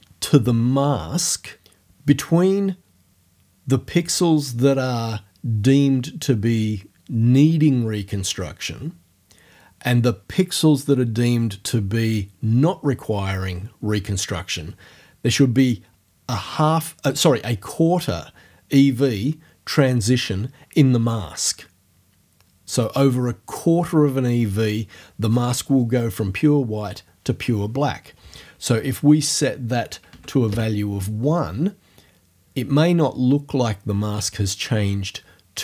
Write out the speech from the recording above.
to the mask between the pixels that are deemed to be needing reconstruction and the pixels that are deemed to be not requiring reconstruction. There should be a quarter EV transition in the mask. So over a quarter of an EV, the mask will go from pure white to pure black. So if we set that to a value of 1, it may not look like the mask has changed